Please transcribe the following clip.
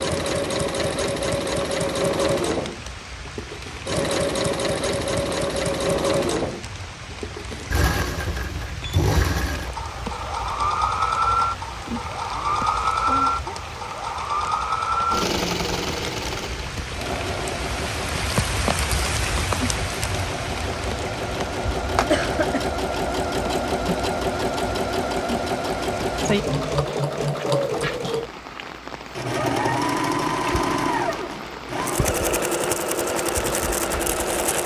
(no speech)